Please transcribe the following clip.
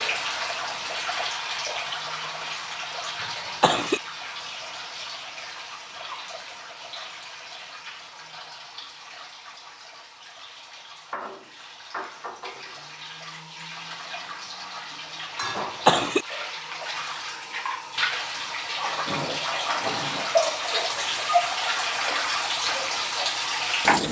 (no speech)